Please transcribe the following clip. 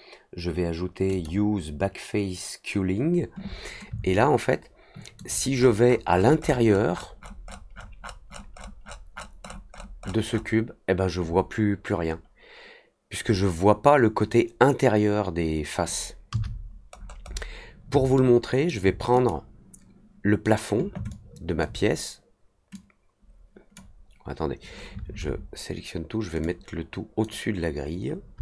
je vais ajouter Use Backface Culling. Et là, en fait, si je vais à l'intérieur de ce cube, eh ben, je vois plus rien. Puisque je ne vois pas le côté intérieur des faces. Pour vous le montrer, je vais prendre le plafond de ma pièce. Attendez, je sélectionne tout, je vais mettre le tout au-dessus de la grille.